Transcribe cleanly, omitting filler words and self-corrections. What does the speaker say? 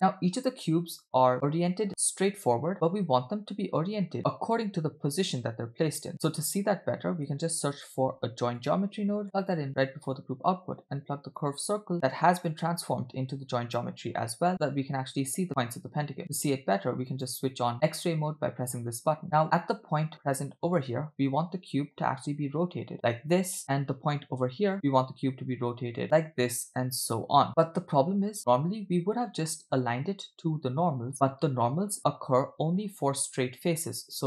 Now, each of the cubes are oriented straight forward, but we want them to be oriented according to the position that they're placed in. So to see that better, we can just search for a join geometry node, plug that in right before the group output, and plug the curved circle that has been transformed into the join geometry as well, so that we can actually see the points of the pentagon. To see it better, we can just switch on X-ray mode by pressing this button. Now, at the point present over here, we want the cube to actually be rotated like this, and the point over here, we want the cube to be rotated like this, and so on. But the problem is, normally we would have just aligned it to the normals, but the normals occur only for straight faces. So